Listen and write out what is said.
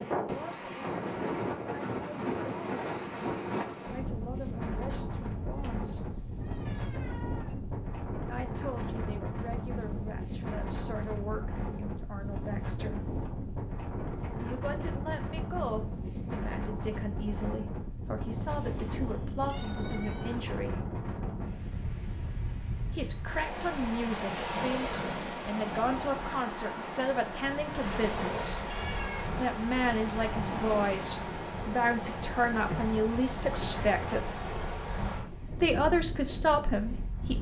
Besides a lot of unregistered bonds. I told you they were regular rats for that sort of work, fumed Arnold Baxter. You going to let me go? Demanded Dick uneasily, for he saw that the two were plotting to do him injury. He's cracked on music, it seems, and had gone to a concert instead of attending to business. That man is like his boys, bound to turn up when you least expect it. The others could stop him. He